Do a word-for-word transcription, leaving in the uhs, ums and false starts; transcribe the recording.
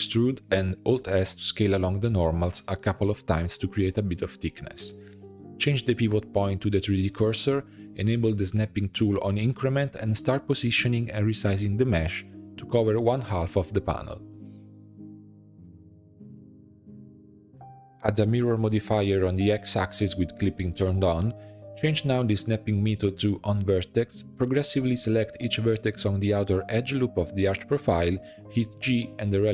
extrude and Alt S to scale along the normals a couple of times to create a bit of thickness. Change the pivot point to the three D cursor, enable the snapping tool on increment and start positioning and resizing the mesh to cover one half of the panel. Add a mirror modifier on the X-axis with clipping turned on. Change now the snapping method to on vertex, progressively select each vertex on the outer edge loop of the arch profile, hit G and the